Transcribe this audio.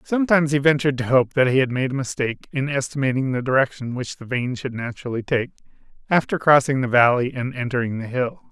Sometimes he ventured to hope that he had made a mistake in estimating the direction which the vein should naturally take after crossing the valley and entering the hill.